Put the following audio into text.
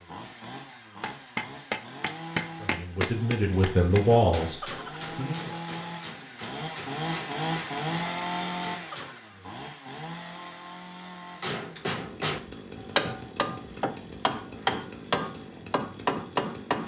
was admitted within the walls.